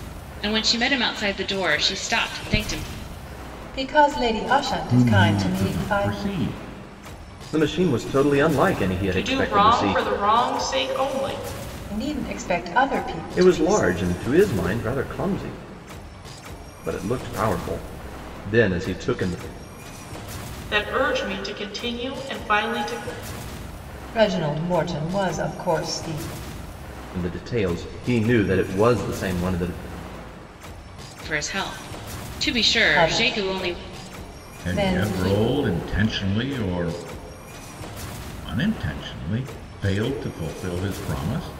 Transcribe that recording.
And when she met him outside the door, she stopped and thanked him. Because Lady Ushant is kind to me, Proceed. The machine was totally unlike any he had expected to see. To do wrong for the wrong's sake only. You needn't expect other people to. It was large and, to his mind, rather clumsy. But it looked powerful. Then, as he took in that urged me to continue and finally to... Reginald Morton was, of course, the... In the details, he knew that it was the same one that... For his health. To be sure, Jacob only... And yet Rold intentionally or unintentionally failed to fulfill his promise?